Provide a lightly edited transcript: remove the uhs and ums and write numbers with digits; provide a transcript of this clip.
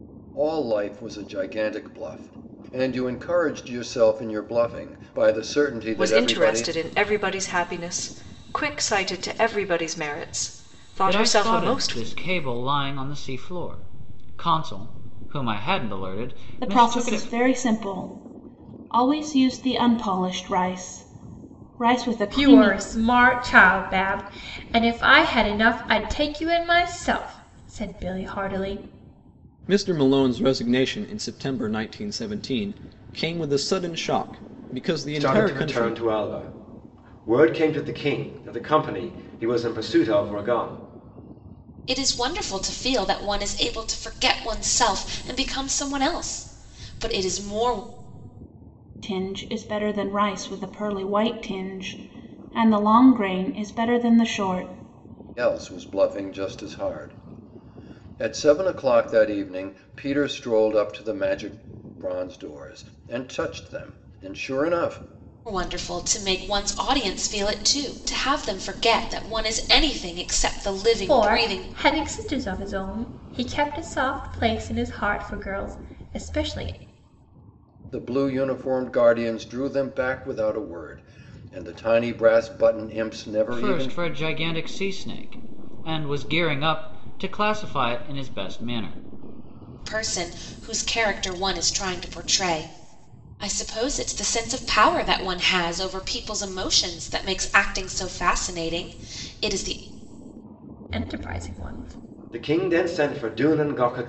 All life was a gigantic bluff, and you encouraged yourself in your bluffing by the certainty that was interested in everybody's happiness, quick-sighted to everybody's merits, thought herself a most... this cable lying on the sea floor. Consul, whom I hadn't alerted... The process is very simple. Always use the unpolished rice. Rice with a clean... You are a smart child, Bab, and if I had enough, I'd take you in myself, said Billy heartily. Mr. Malone's resignation in September 1917 came with a sudden shock, because the entire country... Started to return to Alba. Word came to the king that the company he was in pursuit of were gone. It is wonderful to feel that one is able to forget oneself and become someone else. But it is more... Tinge is better than rice with a pearly white tinge, and the long grain is better than the short. Else was bluffing just as hard. At 7 o'clock that evening, Peter strolled up to the magic bronze doors and touched them, and sure enough... Wonderful to make one's audience feel it too, to have them forget that one is anything except the living, breathing... having sisters of his own, he kept a soft place in his heart for girls, especially... The blue uniformed guardians drew them back without a word, and the tiny brass button imps never First for a gigantic sea snake, and was gearing up to classify it in his best manner. Person whose character one is trying to portray. I suppose it's the sense of power that one has over people's emotions that makes acting so fascinating. It is the enterprising one. The king then sent for Dune and Gokha